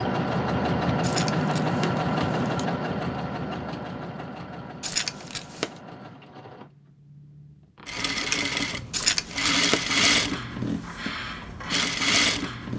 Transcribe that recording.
(no speech)